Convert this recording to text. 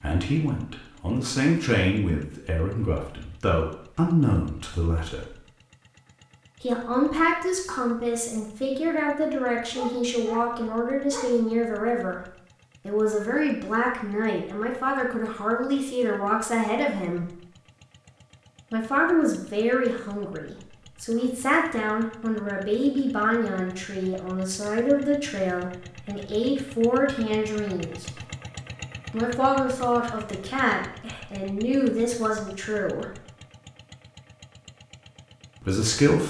And he went on the same train with Aaron Grafton, though unknown to the latter. He unpacked his compass and figured out the direction he should walk in order to stay near the river. It was a very black night, and my father could hardly see the rocks ahead of him. My father was very hungry, so he sat down under a baby banyan tree on the side of the trail and ate 4 tangerines. My father thought of the cat and knew this wasn't true. As a skillful